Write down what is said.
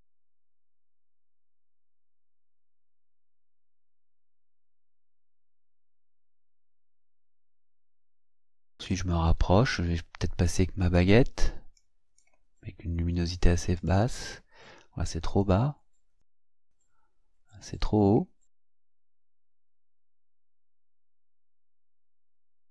Ensuite je me rapproche, je vais peut-être passer avec ma baguette, avec une luminosité assez basse. Voilà, c'est trop bas, c'est trop haut.